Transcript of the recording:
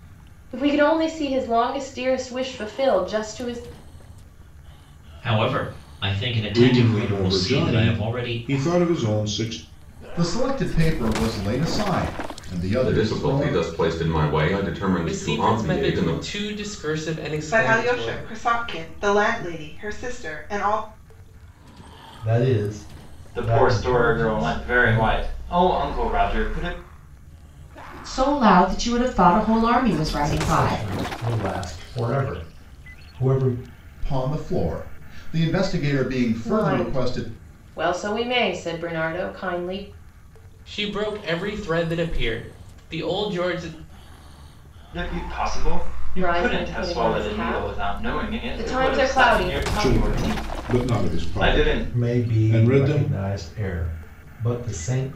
If we could only see his longest, dearest wish fulfilled, just to his... However, I think an attentive reader will see that I have already... He thought of his own 6... The selected paper was laid aside, and the other... The difficulty thus placed in my way, I determined to obviate in the... Too discursive and exclamatory. But Alyosha, Kropotkin, the landlady, her sister, and all... That is... The poor store girl went very white. Oh, Uncle Roger, could it... So loud that you would have thought a whole army was riding by. Will last forever. Whoever... Upon the floor. The investigator being further requested... Well, so we may, said Bernardo, kindly. She broke every thread that appeared. The old George... Could it be possible? You couldn't have swallowed a needle without knowing it. The times are cloudy. But not of his pocket. I didn't. May be recognized error, but the Saint